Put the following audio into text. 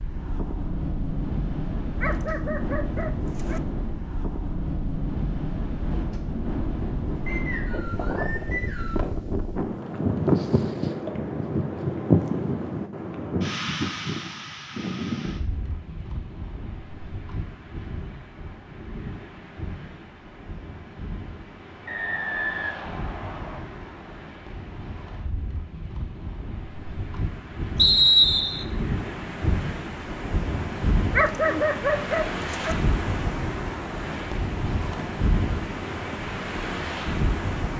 (no speech)